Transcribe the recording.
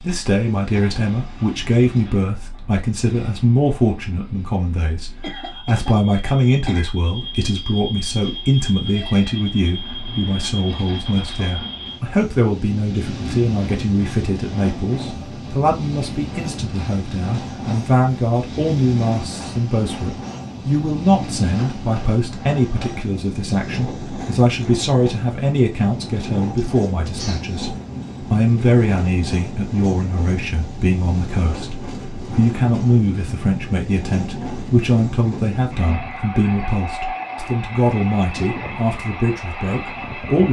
This day, my dearest Emma, which gave me birth, I consider as more fortunate than common days, as by my coming into this world it has brought me so intimately acquainted with you, who my soul holds most dear. I hope there will be no difficulty in our getting refitted at Naples. The London must be instantly hove down, and Vanguard all new masts and bowsprit. You will not send, by post, any particulars of this action, as I should be sorry to have any accounts get home before my dispatches. I am very uneasy at your and Horatio being on the coast, for you cannot move if the French make the attempt, which I am told they have done, and been repulsed. Then to God Almighty, after the bridge was broke, all